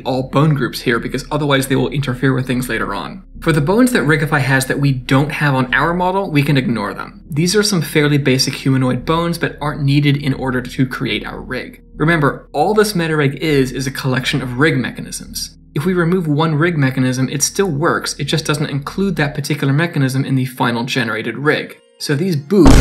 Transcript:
all bone groups here because otherwise they will interfere with things later on. For the bones that Rigify has that we don't have on our model, we can ignore them. These are some fairly basic humanoid bones but aren't needed in order to create our rig. Remember, all this MetaRig is a collection of rig mechanisms. If we remove one rig mechanism, it still works, it just doesn't include that particular mechanism in the final generated rig. So these boots